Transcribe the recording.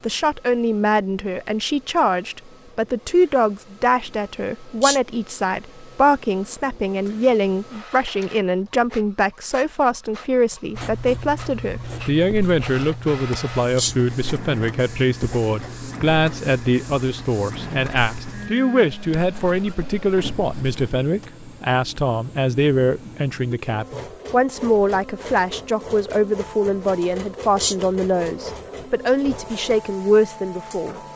The shot only maddened her, and she charged, but the 2 dogs dashed at her, one at each side, barking, snapping and yelling, rushing in and jumping back so fast and furiously that they flustered her. The young inventor looked over the supply of food Mr. Fenwick had placed aboard, glanced at the other stores, and asked, "Do you wish to head for any particular spot, Mr. Fenwick?" asked Tom, as they were entering the cabin. Once more, like a flash, Jock was over the fallen body and had fastened on the nose, but only to be shaken worse than before.